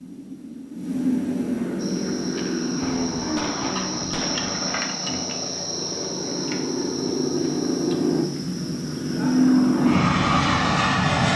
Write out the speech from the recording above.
(no speech)